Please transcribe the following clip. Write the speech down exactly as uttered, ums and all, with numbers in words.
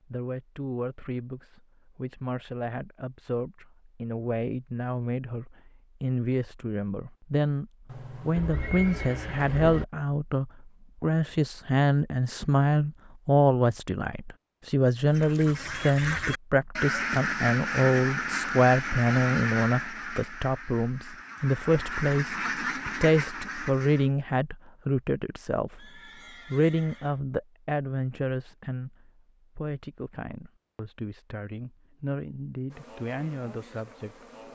There were two or three books which Marcella had absorbed in a way it now made her envious to remember. Then, when the princess had held out a gracious hand and smiled, all was delight. She was generally sent to practice on an old square piano in one of the top rooms. In the first place, a taste for reading had rooted itself. Reading of the adventurous and poetical kind. Was to be studying, nor indeed to any other subject